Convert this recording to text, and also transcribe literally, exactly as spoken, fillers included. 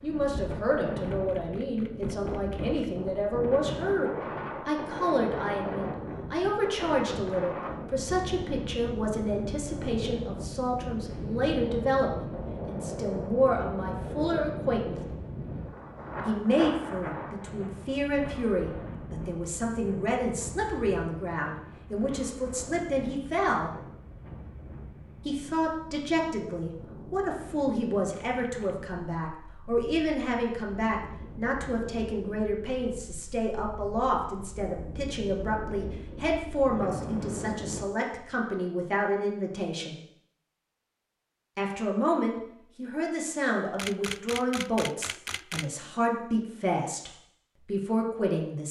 You must have heard him to know what I mean. It's unlike anything that ever was heard. I colored, I admit. I overcharged a little, for such a picture was in anticipation of Saltram's later development, and still more of my fuller acquaintance. He made for it between fear and fury, but there was something red and slippery on the ground, in which his foot slipped and he fell. He thought dejectedly, what a fool he was ever to have come back, or even having come back, not to have taken greater pains to stay up aloft instead of pitching abruptly head foremost into such a select company without an invitation. After a moment, he heard the sound of the withdrawing bolts, and his heart beat fast. Before quitting, the